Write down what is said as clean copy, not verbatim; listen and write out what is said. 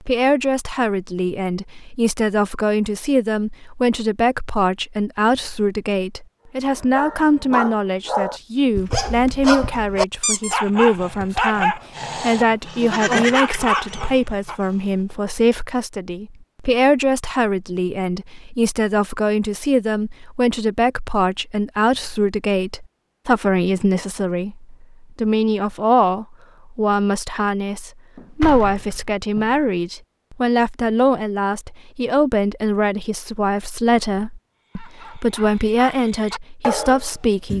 Pierre dressed hurriedly and, instead of going to see them, went to the back porch and out through the gate. It has now come to my knowledge that you lent him your carriage for his removal from town, and that you have even accepted papers from him for safe custody. Pierre dressed hurriedly and, instead of going to see them, went to the back porch and out through the gate. Suffering is necessary. The meaning of all. One must harness. My wife is getting married. When left alone at last, he opened and read his wife's letter. But when Pierre entered, he stopped speaking.